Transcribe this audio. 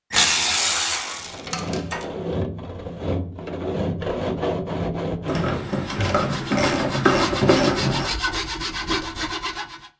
(no speech)